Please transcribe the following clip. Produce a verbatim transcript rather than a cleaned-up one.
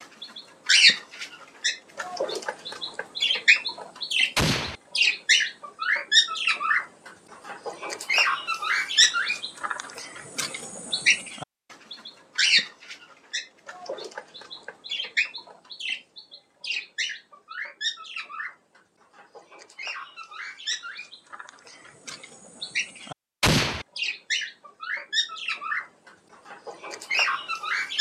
(no speech)